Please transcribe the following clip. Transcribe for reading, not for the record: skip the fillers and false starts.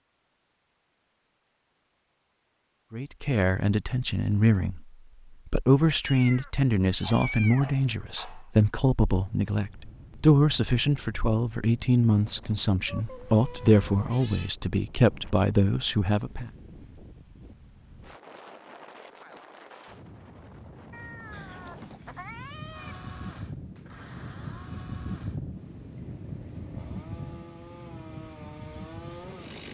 Great care and attention in rearing, but overstrained tenderness is often more dangerous than culpable neglect. Door sufficient for 12 or 18 months consumption ought therefore always to be kept by those who have a pet.